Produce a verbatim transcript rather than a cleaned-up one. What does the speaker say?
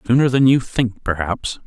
Sooner than you think, perhaps.